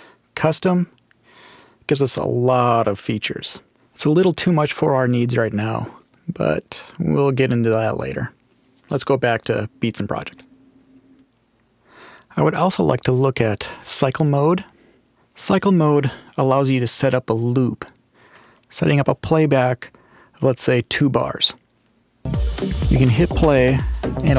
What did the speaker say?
Custom gives us a lot of features. It's a little too much for our needs right now, but we'll get into that later. Let's go back to Beats and Project. I would also like to look at cycle mode. Cycle mode allows you to set up a loop, setting up a playback of, let's say, 2 bars. You can hit play and